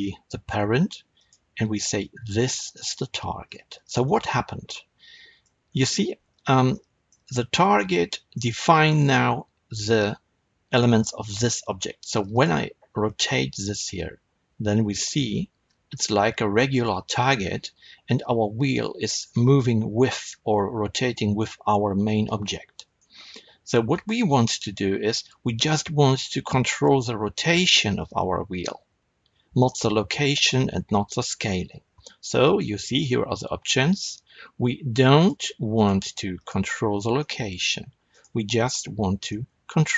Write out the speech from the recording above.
the parent, and we say this is the target. So what happened? You see, the target define now the elements of this object. So when I rotate this here, then we see it's like a regular target, and our wheel is moving with or rotating with our main object. So what we want to do is we just want to control the rotation of our wheel, not the location and not the scaling. So you see here are the options. We don't want to control the location. We just want to control